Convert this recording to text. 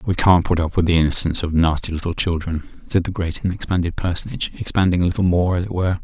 "We can't put up with the innocence of nasty little children," said the great and expanding personage, expanding a little more, as it were.